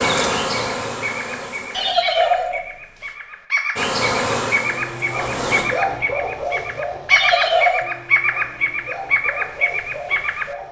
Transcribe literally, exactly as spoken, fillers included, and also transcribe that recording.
(no speech)